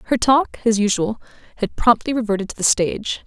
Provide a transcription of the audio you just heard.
Her talk, as usual, had promptly reverted to the stage,